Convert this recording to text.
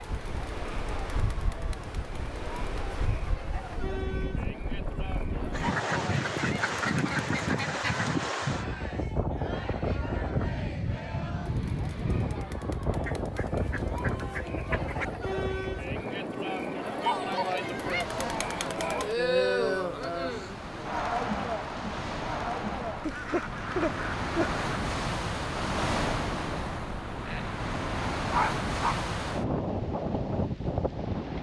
(no speech)